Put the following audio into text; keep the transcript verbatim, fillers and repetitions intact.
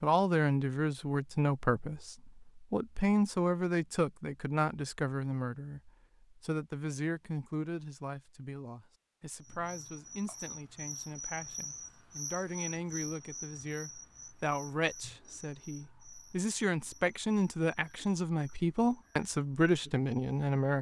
but all their endeavors were to no purpose. What pains soever they took, they could not discover the murderer, so that the vizier concluded his life to be lost. His surprise was instantly changed in a passion, and darting an angry look at the vizier, "Thou wretch," said he, "is this your inspection into the actions of my people?" Of British dominion in America.